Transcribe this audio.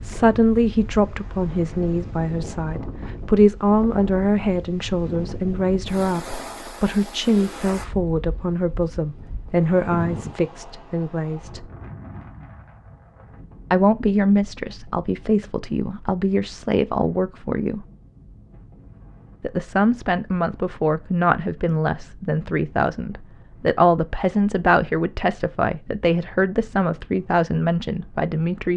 Suddenly he dropped upon his knees by her side, put his arm under her head and shoulders, and raised her up, but her chin fell forward upon her bosom, and her eyes fixed and glazed. "I won't be your mistress. I'll be faithful to you. I'll be your slave. I'll work for you." That the sum spent a month before could not have been less than 3,000. That all the peasants about here would testify that they had heard the sum of 3,000 mentioned by Dmitri